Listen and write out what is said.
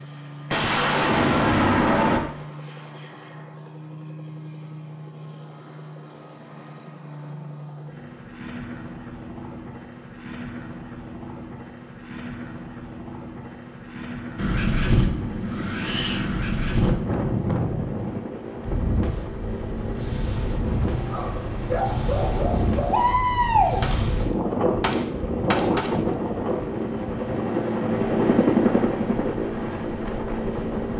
(no speech)